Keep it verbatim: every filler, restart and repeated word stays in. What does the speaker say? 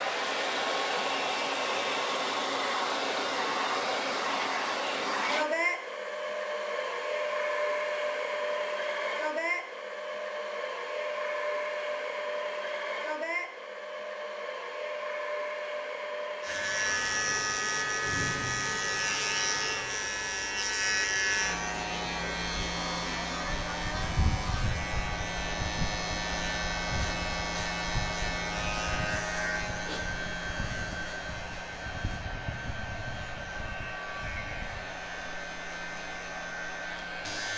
Feel that? Feel that? Feel that?